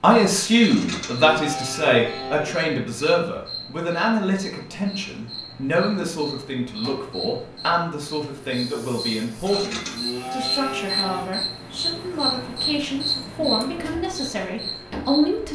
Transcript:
I assume that is to say, a trained observer with an analytic attention, knowing the sort of thing to look for and the sort of thing that will be important. To structure, however, certain modifications of form become necessary, owing to